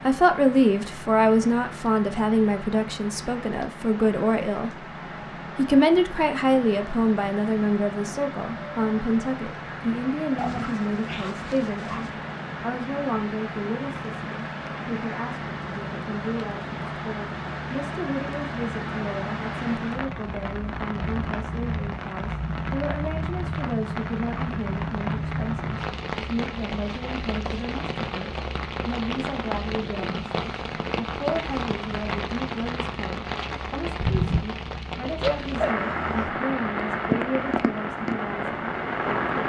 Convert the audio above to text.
I felt relieved, for I was not fond of having my productions spoken of, for good or ill. He commended quite highly a poem by another member of the circle, on Pentucket, the Indian name of his native place, Hazelton. I was no longer the little sister who could ask me to do it and realize that Mr. Whittaker's visit to Lola had some political bearing upon the anti-slavery cause. There were arrangements for those who could not be paid account expenses to make them regularly paid for domestically, and of these I gladly availed myself. The poor Henry, who had a deep learned pen, almost pleased me, might have felt his youth, and clearly was radiated towards the horizon.